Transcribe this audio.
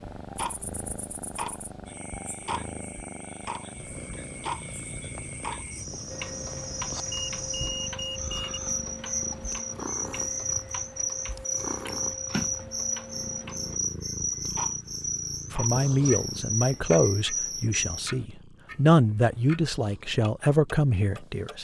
For my meals and my clothes you shall see. None that you dislike shall ever come here, dearest.